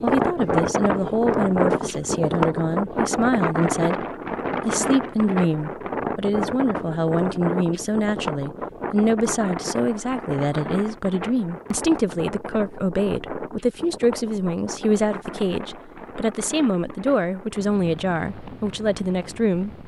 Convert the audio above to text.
While he thought of this and of the whole metamorphosis he had undergone, he smiled and said, "I sleep and dream, but it is wonderful how one can dream so naturally, and know besides so exactly that it is but a dream." Instinctively the clerk obeyed. With a few strokes of his wings, he was out of the cage, but at the same moment the door, which was only ajar, and which led to the next room,